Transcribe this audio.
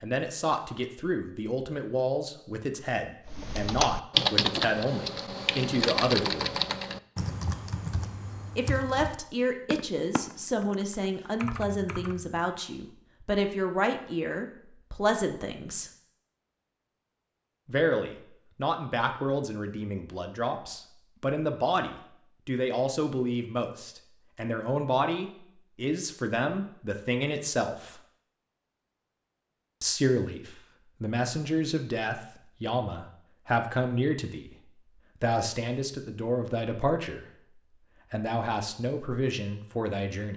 and then it sought to get through the ultimate walls with its head, and not with its head only, into the other world. If your left ear itches, someone is saying unpleasant things about you. But if your right ear, pleasant things. Verily, not in backworlds and redeeming blood drops, but in the body do they also believe most, and their own body is for them the thing in itself. Seerleaf, the messengers of death, Yama, have come near to thee. Thou standest at the door of thy departure, and thou hast no provision for thy journey.